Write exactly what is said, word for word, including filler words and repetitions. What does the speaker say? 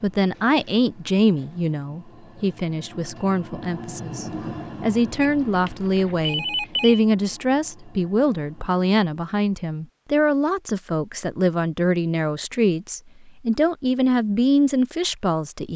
But then I ain't Jamie, you know," he finished with scornful emphasis, as he turned loftily away, leaving a distressed, bewildered Pollyanna behind him. "There are lots of folks that live on dirty, narrow streets, and don't even have beans and fish balls to eat.